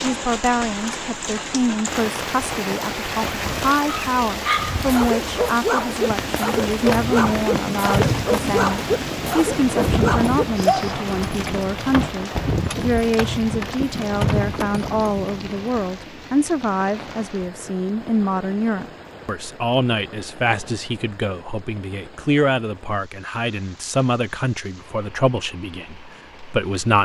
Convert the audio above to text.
These barbarians kept their king in close custody at the top of a high tower, from which, after his election, he was never more allowed to descend. These conceptions are not limited to one people or country. Variations of detail they are found all over the world, and survive, as we have seen, in modern Europe. All night as fast as he could go, hoping to get clear out of the park and hide in some other country before the trouble should begin. But it was not